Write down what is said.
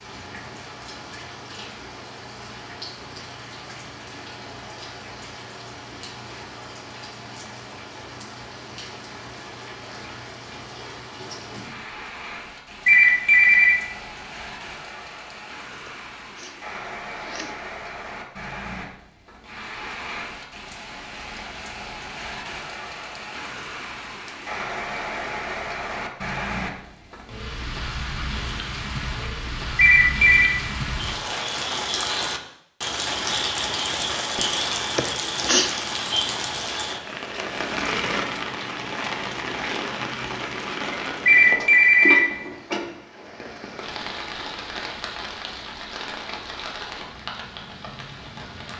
(no speech)